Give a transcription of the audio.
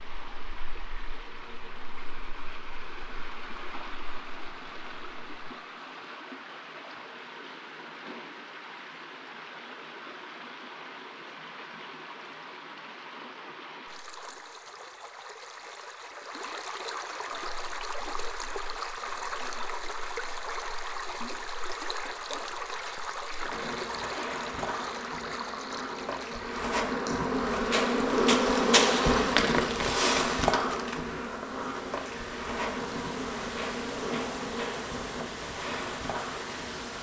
(no speech)